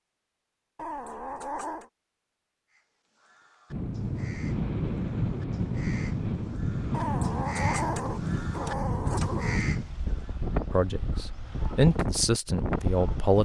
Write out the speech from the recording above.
Projects. Inconsistent with the old politics